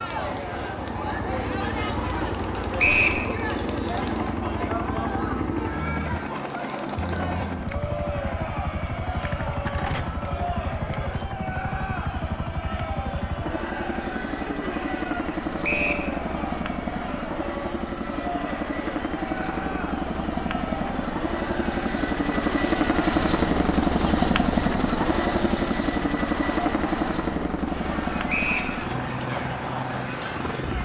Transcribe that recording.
(no speech)